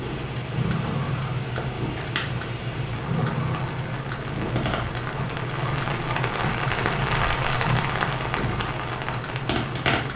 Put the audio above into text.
(no speech)